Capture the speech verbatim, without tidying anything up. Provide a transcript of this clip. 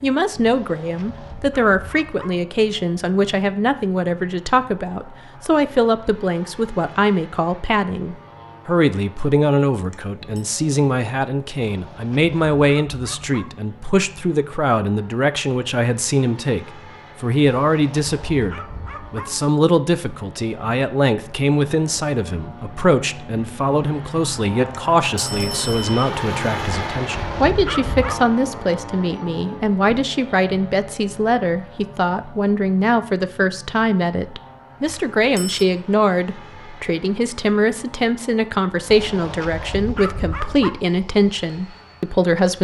You must know, Graham, that there are frequently occasions on which I have nothing whatever to talk about, so I fill up the blanks with what I may call padding. Hurriedly putting on an overcoat and seizing my hat and cane, I made my way into the street and pushed through the crowd in the direction which I had seen him take, for he had already disappeared. With some little difficulty, I at length came within sight of him, approached, and followed him closely yet cautiously so as not to attract his attention. Why did she fix on this place to meet me, and why does she write in Betsy's letter, he thought, wondering now for the first time at it. Mister Graham she ignored, treating his timorous attempts in a conversational direction with complete inattention. He pulled her husband